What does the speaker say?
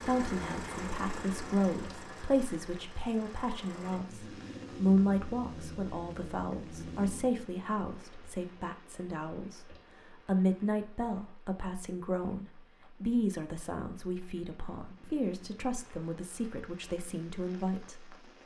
fountain heads and pathless groves, places which pale passion loves. Moonlight walks when all the fowls are safely housed, save bats and owls. A midnight bell, a passing groan, these are the sounds we feed upon. Fears to trust them with a secret which they seem to invite.